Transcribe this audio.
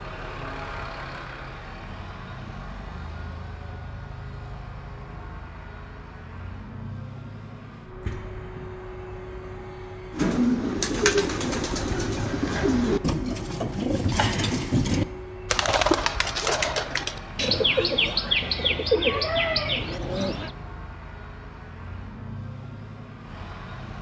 (no speech)